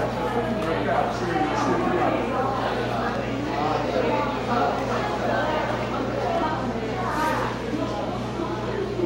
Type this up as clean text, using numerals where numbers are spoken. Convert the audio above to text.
(no speech)